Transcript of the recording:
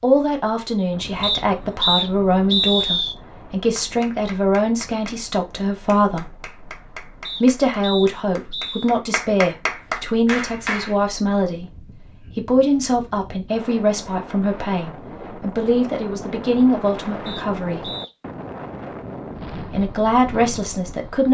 All that afternoon she had to act the part of a Roman daughter and give strength out of her own scanty stock to her father. Mr. Hale would hope, would not despair. Between the attacks of his wife's malady, he buoyed himself up in every respite from her pain and believed that it was the beginning of ultimate recovery. In a glad restlessness that could